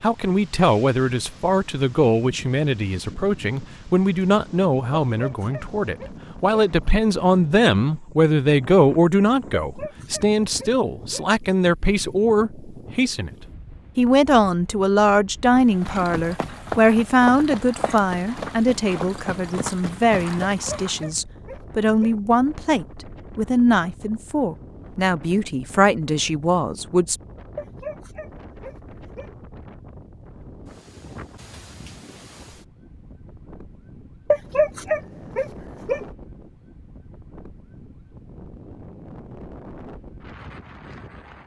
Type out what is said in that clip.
How can we tell whether it is far to the goal which humanity is approaching when we do not know how men are going toward it? While it depends on them whether they go or do not go, stand still, slacken their pace, or hasten it. He went on to a large dining parlour, where he found a good fire and a table covered with some very nice dishes, but only one plate with a knife and fork. Now Beauty, frightened as she was, would